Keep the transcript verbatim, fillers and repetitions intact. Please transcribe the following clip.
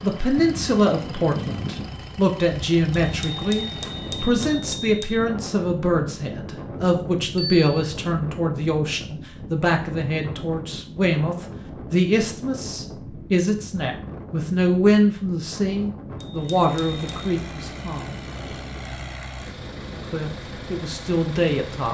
The peninsula of Portland, looked at geometrically, presents the appearance of a bird's head, of which the bill is turned toward the ocean, the back of the head towards Weymouth. The isthmus is its neck. With no wind from the sea, the water of the creek was calm. Well, it was still day at top.